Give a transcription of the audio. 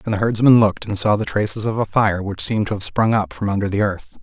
And the herdsman looked and saw the traces of a fire which seemed to have sprung up from under the earth.